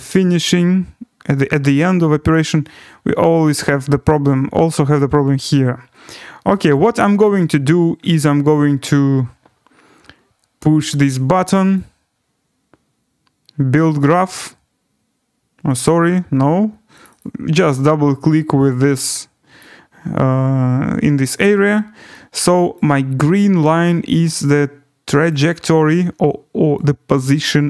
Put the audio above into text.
finishing at the end of operation, we always have the problem, here. Okay, what I'm going to do is I'm going to push this button, build graph. Oh, sorry, no. Just double click with this in this area. So my green line is the trajectory or the position